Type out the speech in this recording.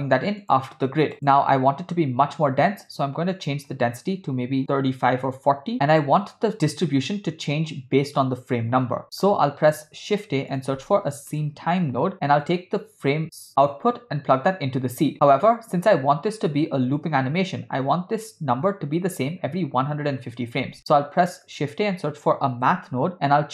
that in after the grid. Now I want it to be much more dense, so I'm going to change the density to maybe 35 or 40, and I want the distribution to change based on the frame number. So I'll press Shift A and search for a scene time node, and I'll take the frames output and plug that into the seed. However, since I want this to be a looping animation, I want this number to be the same every 150 frames. So I'll press Shift A and search for a math node, and I'll